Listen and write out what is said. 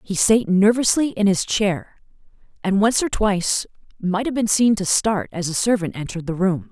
He sate nervously in his chair, and once or twice might have been seen to start as a servant entered the room.